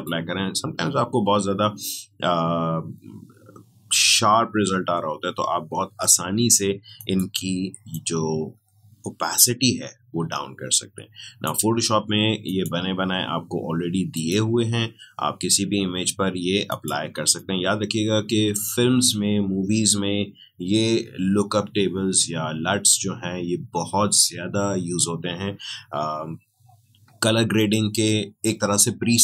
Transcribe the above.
Apply करें। Sometimes आपको बहुत ज़्यादा शार्प रिजल्ट आ रहा होता है, तो आप बहुत आसानी से इनकी जो ओपेसिटी है वो डाउन कर सकते हैं ना। फोटोशॉप में ये बने बनाए आपको ऑलरेडी दिए हुए हैं, आप किसी भी इमेज पर ये अप्लाई कर सकते हैं। याद रखिएगा कि फिल्म्स में, मूवीज़ में ये लुकअप टेबल्स या लट्स जो हैं ये बहुत ज़्यादा यूज़ होते हैं। कलर ग्रेडिंग के एक तरह से प्री